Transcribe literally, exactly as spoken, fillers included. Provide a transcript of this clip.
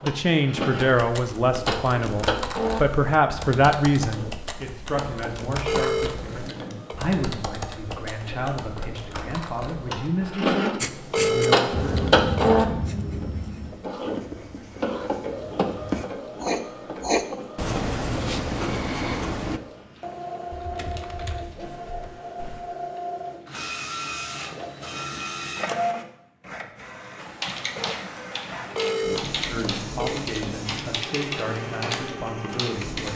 The change for Darrow was less definable, but perhaps for that reason it struck him as more sharply significant. "I wouldn't like to be the grandchild of a pinched grandfather, would you, Mister Tracy?" There is an obligation of safeguarding man's responsibility toward